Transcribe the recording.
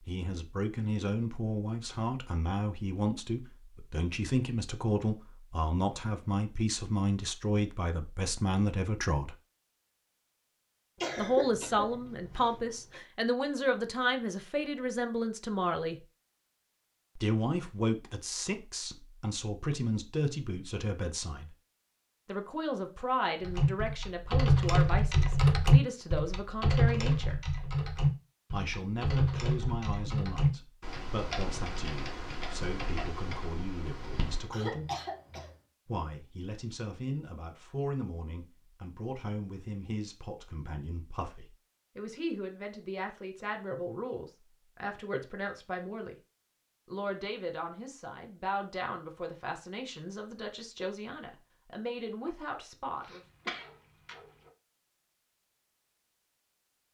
He has broken his own poor wife's heart, and now he wants to. But don't you think it, Mr. Caudle. I'll not have my peace of mind destroyed by the best man that ever trod. The whole is solemn and pompous, and the Windsor of the time has a faded resemblance to Marley. Dear wife woke at 6 and saw Prettyman's dirty boots at her bedside. The recoils of pride in the direction opposed to our vices lead us to those of a contrary nature. I shall never close my eyes all night, but what's that to you? So people can call you liberal, Mr. Caudle. Why, he let himself in about 4 in the morning and brought home with him his pot companion, Puffy. It was he who invented the athlete's admirable rules, afterwards pronounced by Morley. Lord David, on his side, bowed down before the fascinations of the Duchess Josiana, a maiden without spot.